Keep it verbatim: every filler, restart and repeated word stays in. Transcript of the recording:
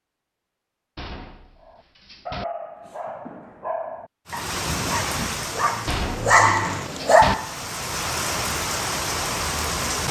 (no speech)